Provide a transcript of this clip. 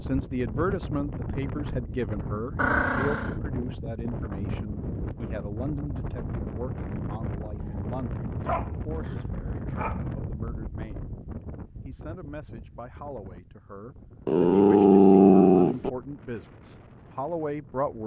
Since the advertisement the papers had given her failed to produce that information, he had a London detective working on life in London for his marriage of the murdered man. He sent a message by Holloway to her that he wished to see her on important business. Holloway brought word